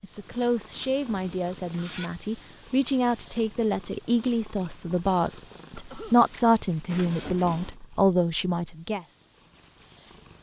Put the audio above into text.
"It's a close shave, my dear," said Miss Matty, reaching out to take the letter eagerly thrust to the bars, not certain to whom it belonged, although she might have guessed.